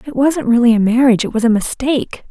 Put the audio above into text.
It wasn't really a marriage, it was a mistake.